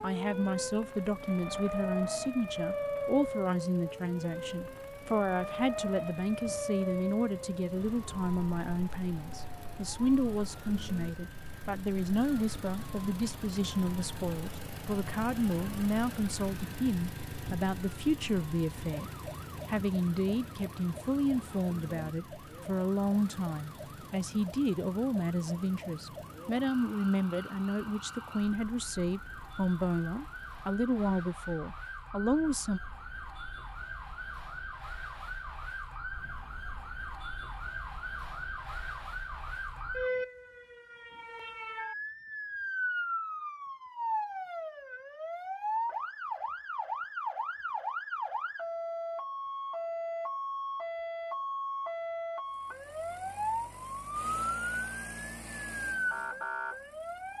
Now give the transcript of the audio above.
I have myself the documents with her own signature authorising the transaction, for I've had to let the bankers see them in order to get a little time on my own payments. The swindle was consummated, but there is no whisper of the disposition of the spoils, for the Cardinal now consulted him about the future of the affair, having indeed kept him fully informed about it for a long time, as he did of all matters of interest. Madame remembered a note which the Queen had received from Bola a little while before, along with some